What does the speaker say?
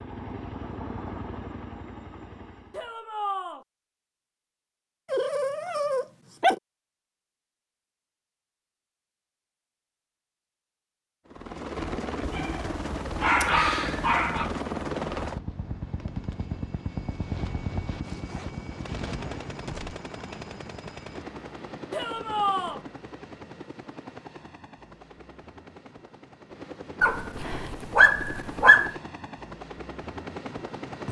(no speech)